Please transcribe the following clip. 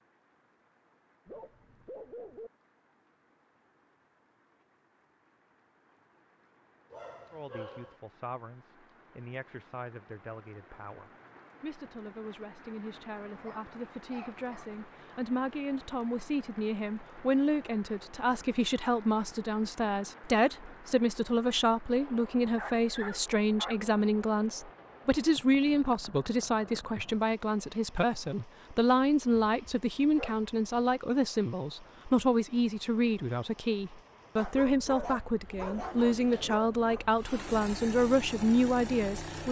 Control these youthful sovereigns in the exercise of their delegated power. Mr. Tulliver was resting in his chair a little after the fatigue of dressing, and Maggie and Tom were seated near him when Luke entered to ask if he should help Master downstairs. "Dead?" said Mr. Tulliver sharply, looking in her face with a strange, examining glance. But it is really impossible to decide this question by a glance at his person. The lines and lights of the human countenance are like other symbols, not always easy to read without a key. But threw himself backward again, losing the childlike outward glance under a rush of new ideas